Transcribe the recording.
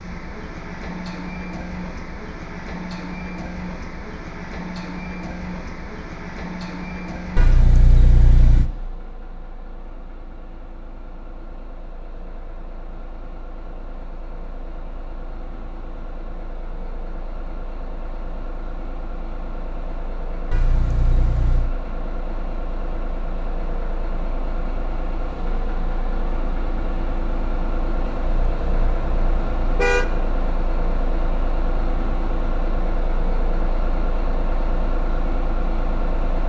(no speech)